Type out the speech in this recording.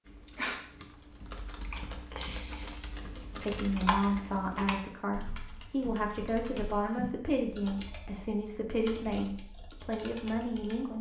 Taking the Lysol out of the car. He will have to go to the bottom of the pit again as soon as the pit is made. Plenty of money in England.